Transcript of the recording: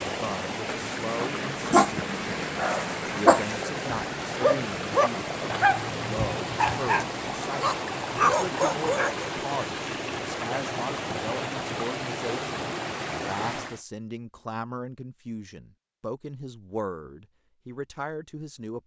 but with a slow consistency. The events of not fleeing beat back, go, purge, cycle, flip the order, pause, spasmodic developments of organization, vast ascending clamor and confusion, spoke in his word, he retired to his new